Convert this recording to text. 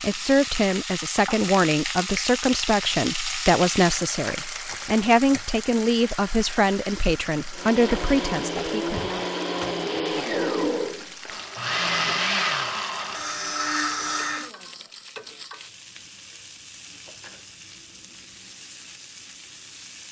It served him as a second warning of the circumspection that was necessary. And having taken leave of his friend and patron under the pretense that he could not.